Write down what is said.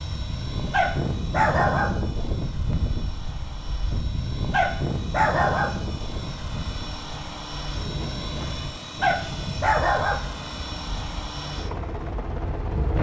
(no speech)